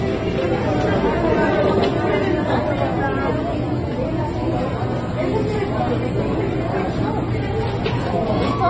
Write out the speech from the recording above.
(no speech)